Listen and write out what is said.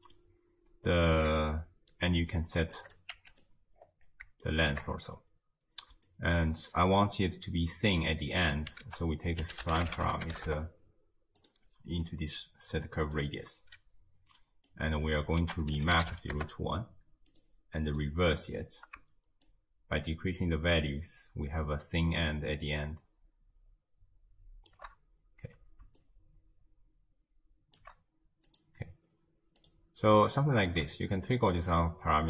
and you can set the length also. And I want it to be thin at the end, so we take a spline parameter into this set curve radius, and we are going to remap 0 to 1 and reverse it. By decreasing the values, we have a thin end at the end. Okay. So something like this. You can tweak all these parameters